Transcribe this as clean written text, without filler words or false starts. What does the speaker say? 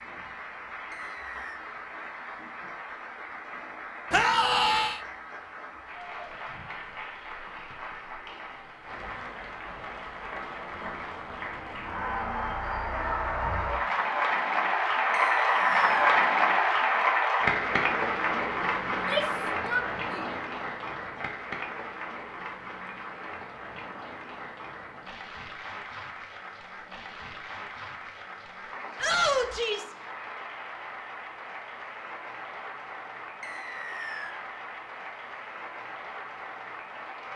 (no speech)